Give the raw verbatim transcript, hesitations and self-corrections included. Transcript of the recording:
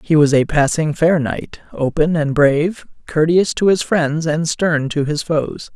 He was a passing fair knight, open and brave, courteous to his friends and stern to his foes.